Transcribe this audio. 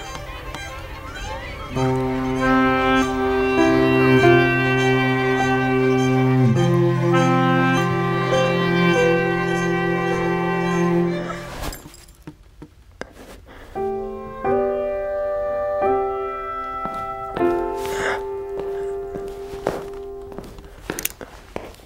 (no speech)